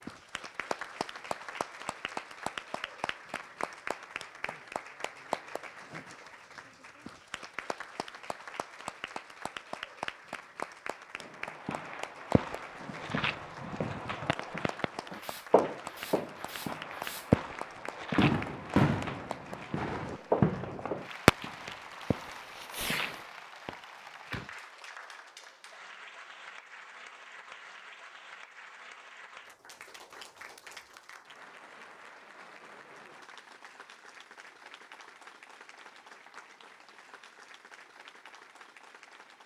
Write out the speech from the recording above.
(no speech)